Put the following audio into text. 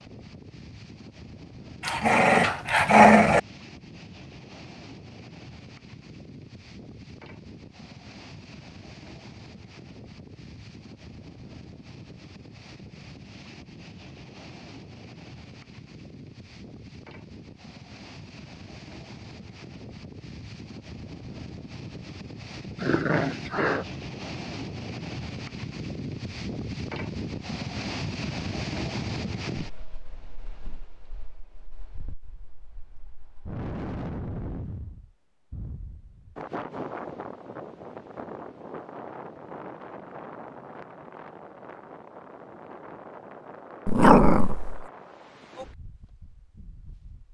(no speech)